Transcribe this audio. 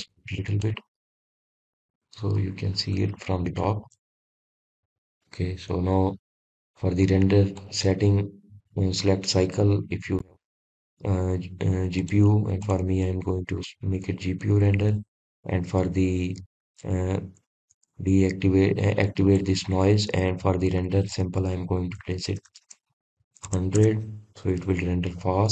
a little bit so you can see it from the top. Okay, so now for the render setting, select cycle if you GPU, and for me I'm going to make it GPU render. And for the activate this noise, and for the render sample I'm going to place it 100, so it will render fast.